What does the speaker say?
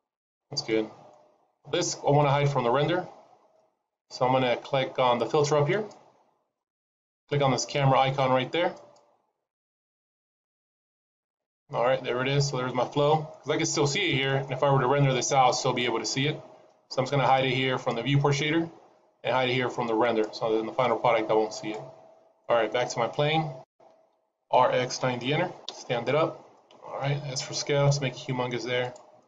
That's good. This I want to hide from the render. So I'm going to click on the filter up here. Click on this camera icon right there. Alright, there it is. So there's my flow. Because I can still see it here. And if I were to render this out, I'll still be able to see it. So I'm just going to hide it here from the viewport shader and hide it here from the render. So in the final product, I won't see it. Alright, back to my plane. RX90 enter. Stand it up. Alright, as for scale, let's make it humongous there.